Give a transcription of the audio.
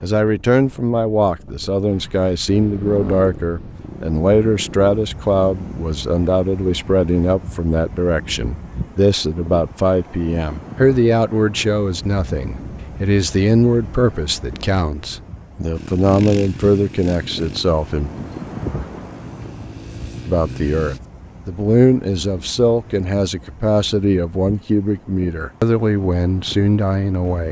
As I returned from my walk, the southern sky seemed to grow darker, and lighter stratus cloud was undoubtedly spreading up from that direction. This at about 5 p.m. Here the outward show is nothing. It is the inward purpose that counts. The phenomenon further connects itself about the Earth. The balloon is of silk and has a capacity of 1 cubic meter. Southerly wind soon dying away.